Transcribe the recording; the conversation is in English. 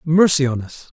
Mercy on us.